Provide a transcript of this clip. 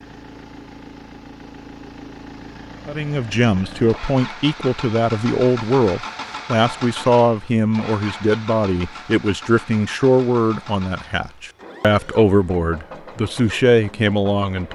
Cutting of gems to a point equal to that of the old world. Last we saw of him or his dead body, it was drifting shoreward on that hatch. Craft overboard. The Suchet came along and